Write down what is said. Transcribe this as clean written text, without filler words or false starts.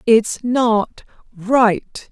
It's not right.